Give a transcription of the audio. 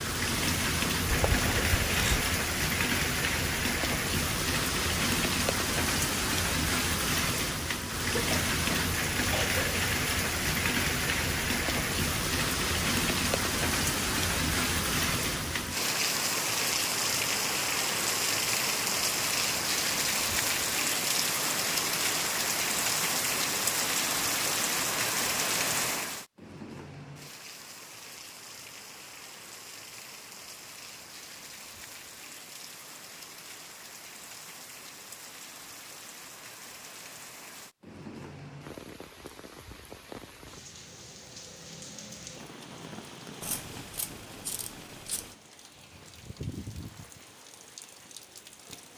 (no speech)